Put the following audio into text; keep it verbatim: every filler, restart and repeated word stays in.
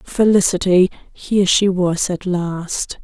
Felicity, here she was at last.